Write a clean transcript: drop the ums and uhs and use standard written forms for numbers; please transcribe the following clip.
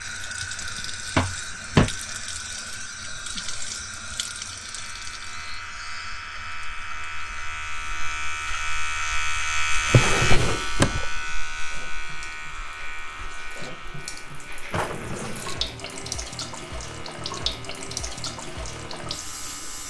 (no speech)